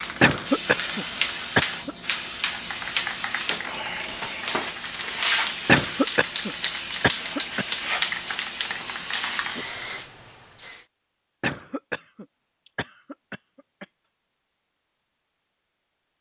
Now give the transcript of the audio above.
(no speech)